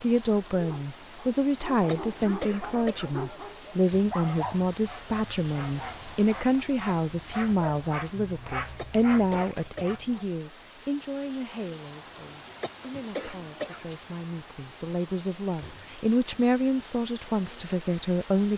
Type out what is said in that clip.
Theodore Burney was a retired dissenting clergyman, living on his modest patrimony in a country house a few miles out of Liverpool, and now at 80 years enjoying a halo of fame. We may not pause to trace minutely the labors of love in which Marian sought at once to forget her only